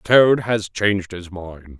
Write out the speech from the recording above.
Toad has changed his mind.